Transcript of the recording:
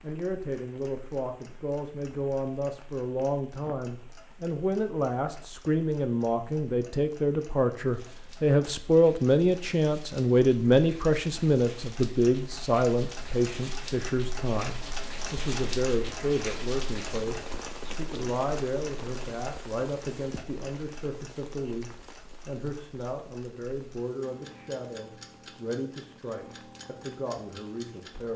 An irritating little flock of gulls may go on thus for a long time, and when at last, screaming and mocking, they take their departure, they have spoilt many a chance and waited many precious minutes of the big, silent, patient fisher's time. This is a very favorite lurking place. She could lie there with her back right up against the undersurface of the leaf, and her snout on the very border of its shadow, ready to strike. I've forgotten her recent